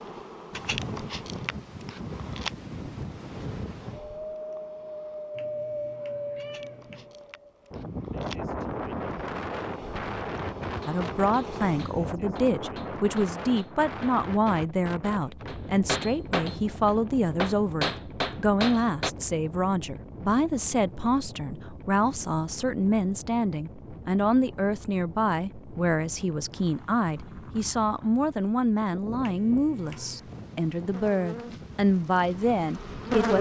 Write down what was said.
Had a broad plank over the ditch, which was deep but not wide thereabout, and straightway he followed the others over it, going last save Roger. By the said postern Ralph saw certain men standing, and on the earth near by, whereas he was keen-eyed, he saw more than one man lying moveless. Entered the Burg, and by then it was